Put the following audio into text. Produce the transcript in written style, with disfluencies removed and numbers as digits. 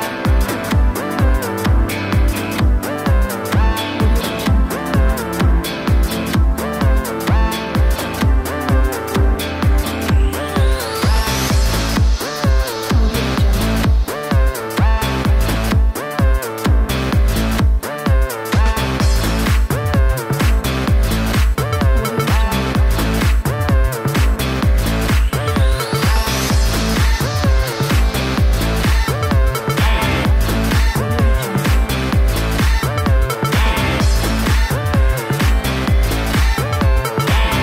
(no speech)